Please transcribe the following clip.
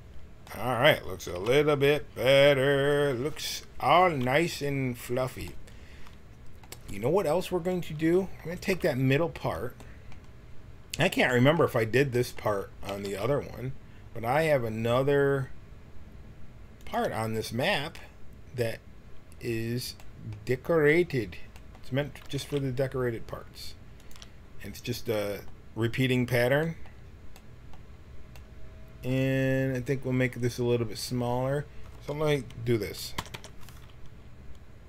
All right, looks a little bit better. Looks all nice and fluffy. You know what else we're going to do? I'm going to take that middle part. I can't remember if I did this part on the other one, but I have another part on this map that is decorated. It's meant just for the decorated parts. And it's just a repeating pattern. And I think we'll make this a little bit smaller. So I'm going to do this.